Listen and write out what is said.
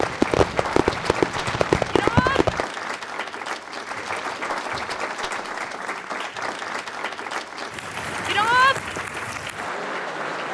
(no speech)